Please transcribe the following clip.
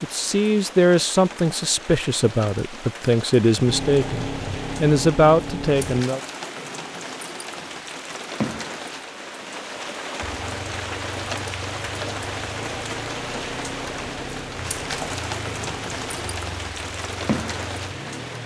It sees there is something suspicious about it, but thinks it is mistaken, and is about to take another.